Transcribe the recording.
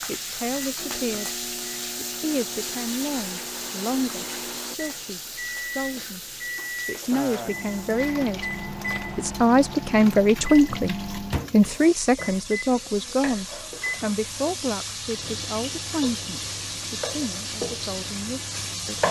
Its tail disappeared. Its ears became long, longer, silky, golden. Its nose became very red. Its eyes became very twinkly. In 3 seconds the dog was gone, and before Gluck stood his old acquaintance, the king of the Golden River.